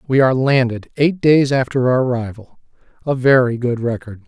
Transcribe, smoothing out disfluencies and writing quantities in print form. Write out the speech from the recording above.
We are landed 8 days after our arrival. A very good record.